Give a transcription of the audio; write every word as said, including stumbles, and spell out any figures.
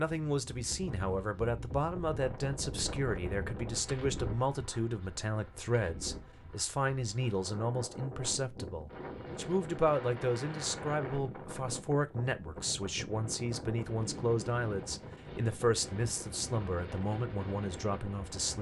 Nothing was to be seen, however, but at the bottom of that dense obscurity there could be distinguished a multitude of metallic threads, as fine as needles and almost imperceptible, which moved about like those indescribable phosphoric networks which one sees beneath one's closed eyelids in the first mists of slumber at the moment when one is dropping off to sleep.